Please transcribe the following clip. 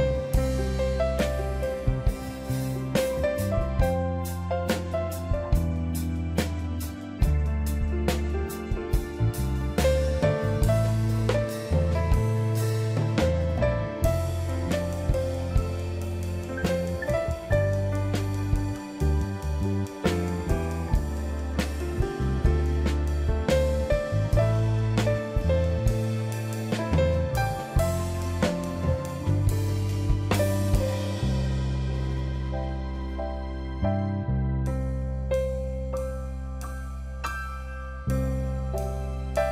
(no speech)